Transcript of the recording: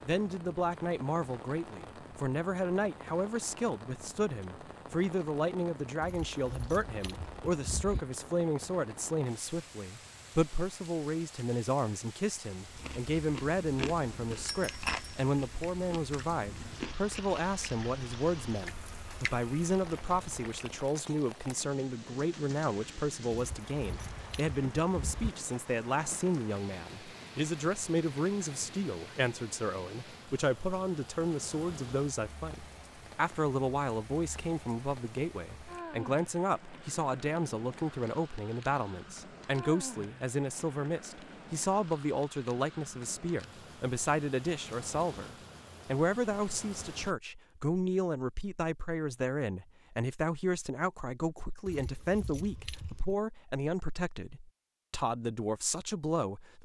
Then did the Black Knight marvel greatly, for never had a knight, however skilled, withstood him, for either the lightning of the dragon shield had burnt him, or the stroke of his flaming sword had slain him swiftly. But Percival raised him in his arms and kissed him, and gave him bread and wine from the scrip. And when the poor man was revived, Percival asked him what his words meant. But by reason of the prophecy which the trolls knew of concerning the great renown which Percival was to gain, they had been dumb of speech since they had last seen the young man. "It is a dress made of rings of steel," answered Sir Owen, "which I put on to turn the swords of those I fight." After a little while a voice came from above the gateway, and glancing up, he saw a damsel looking through an opening in the battlements, and ghostly, as in a silver mist, he saw above the altar the likeness of a spear, and beside it a dish or a salver. And wherever thou seest a church, go kneel and repeat thy prayers therein, and if thou hearest an outcry, go quickly and defend the weak, the poor, and the unprotected. Tod the dwarf such a blow